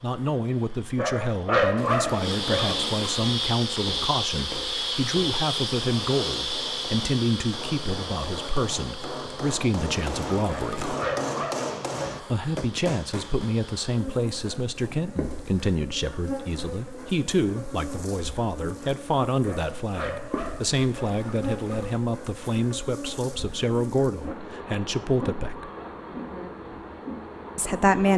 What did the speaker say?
Not knowing what the future held, and inspired perhaps by some counsel of caution, he drew half of it in gold, intending to keep it about his person, risking the chance of robbery. "A happy chance has put me at the same place as Mr. Kenton," continued Shepard easily. He too, like the boy's father, had fought under that flag, the same flag that had led him up the flame-swept slopes of Cerro Gordo and Chapultepec. Had that man